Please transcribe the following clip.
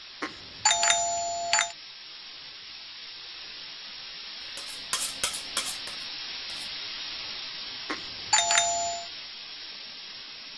(no speech)